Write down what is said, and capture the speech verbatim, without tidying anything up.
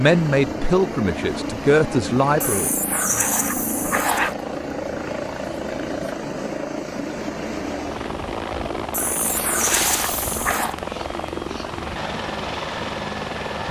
Men made pilgrimages to Goethe's library.